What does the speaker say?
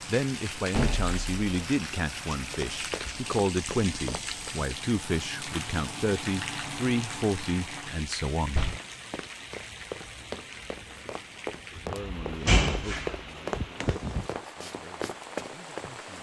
Then, if by any chance he really did catch one fish, he called it 20, while 2 fish would count 30, 3, 40, and so on.